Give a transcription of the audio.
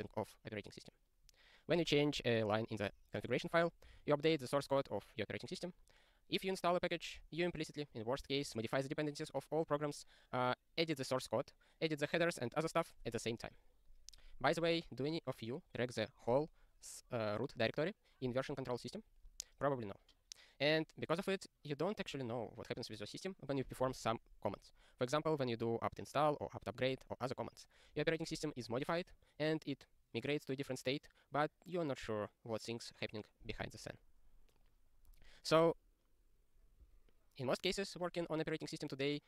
of operating system. When you change a line in the configuration file, you update the source code of your operating system. If you install a package, you implicitly, in worst case, modify the dependencies of all programs, edit the source code, edit the headers and other stuff at the same time. By the way, do any of you track the whole root directory in version control system? Probably no. And because of it, you don't actually know what happens with your system when you perform some commands. For example, when you do apt install or apt upgrade or other commands, your operating system is modified and it migrates to a different state, but you're not sure what things happening behind the scene. So, in most cases, working on operating system today